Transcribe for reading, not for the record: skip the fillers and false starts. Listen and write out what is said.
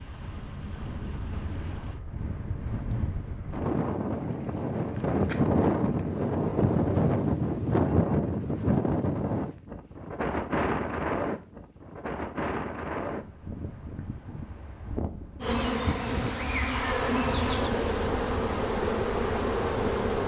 (no speech)